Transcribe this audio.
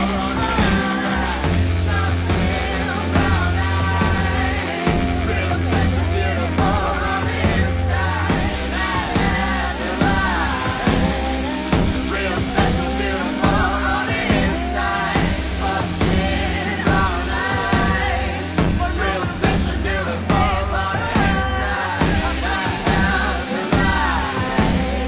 (no speech)